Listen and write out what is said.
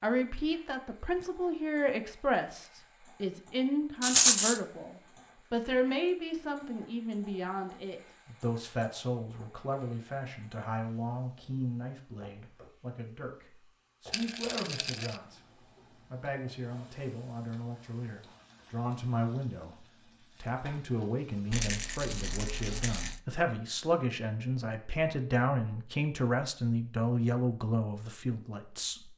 I repeat that the principle here expressed is incontrovertible, but there may be something even beyond it. Those fat soles were cleverly fashioned to hide a long, keen knife blade, like a dirk. Speak where, Mr. Johns? My bag was here on the table under an electrolier, drawn to my window, tapping to awaken me, then frightened at what she had done. With heavy, sluggish engines, I panted down and came to rest in the dull yellow glow of the field lights.